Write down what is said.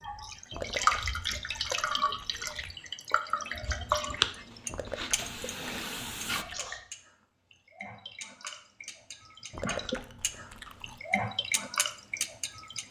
(no speech)